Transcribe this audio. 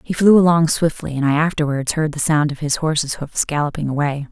He flew along swiftly, and I afterwards heard the sound of his horse's hoofs galloping away.